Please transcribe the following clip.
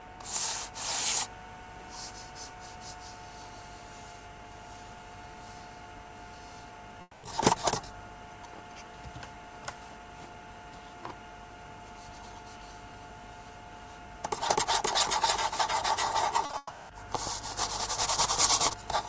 (no speech)